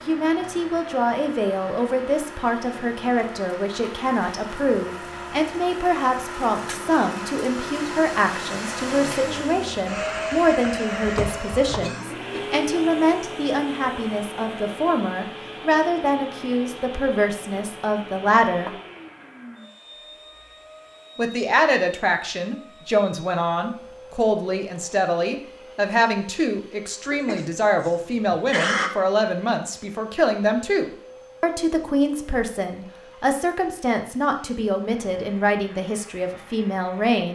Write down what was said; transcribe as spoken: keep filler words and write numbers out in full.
Humanity will draw a veil over this part of her character which it cannot approve, and may perhaps prompt some to impute her actions to her situation more than to her dispositions, and to lament the unhappiness of the former rather than accuse the perverseness of the latter. With the added attraction, Jones went on, coldly and steadily, of having two extremely desirable female women for eleven months before killing them too. To the Queen's person, a circumstance not to be omitted in writing the history of female reign,